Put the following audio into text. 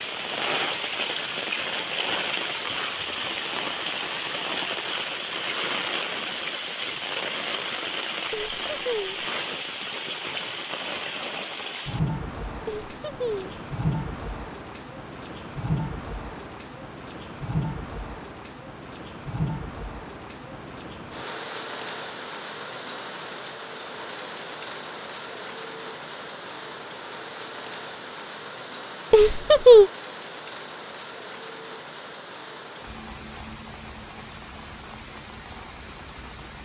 (no speech)